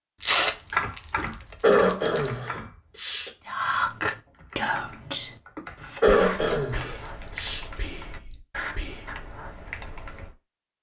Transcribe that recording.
Dog, don't.